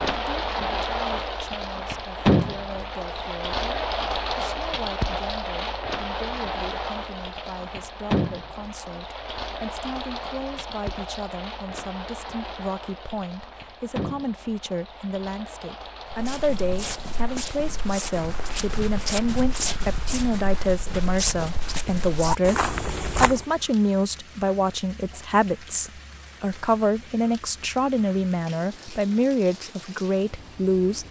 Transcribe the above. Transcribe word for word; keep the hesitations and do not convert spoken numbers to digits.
Today, in the twilight channels of Philadelphia, a snow-white gander, invariably accompanied by his brother consort, and standing close by each other on some distant rocky point, is a common feature in the landscape. Another day, having placed myself between a penguin Peptinoditis demersa and the water, I was much amused by watching its habits are covered in an extraordinary manner by myriads of great, loose,